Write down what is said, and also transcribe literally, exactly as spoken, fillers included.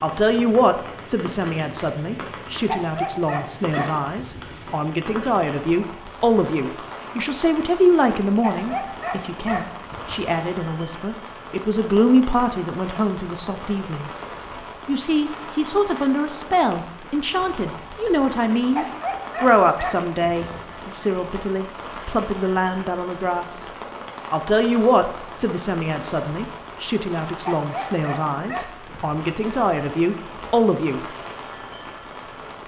"I'll tell you what," said the Psammead suddenly, shooting out its long snail's eyes. "I'm getting tired of you, all of you. You shall say whatever you like in the morning, if you can," she added in a whisper. It was a gloomy party that went home through the soft evening. "You see, he's sort of under a spell, enchanted, you know what I mean." "Grow up some day," said Cyril bitterly, plumping the lamb down on the grass. "I'll tell you what," said the Psammead suddenly, shooting out its long snail's eyes. "I'm getting tired of you, all of you."